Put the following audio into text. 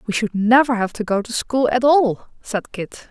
We should never have to go to school at all, said Kit.